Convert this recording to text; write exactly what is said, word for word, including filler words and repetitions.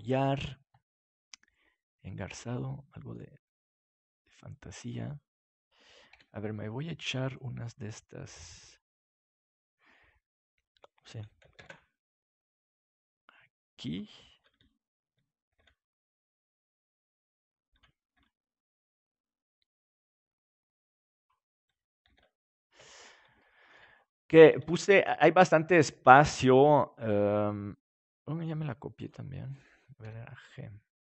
Yar, engarzado, algo de, de fantasía. A ver, me voy a echar unas de estas. Sí. Aquí. Que puse, hay bastante espacio. Um, oh, ya me la copié también. G.